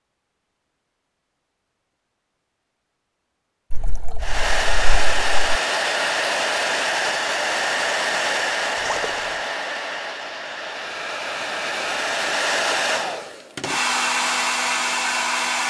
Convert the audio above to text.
(no speech)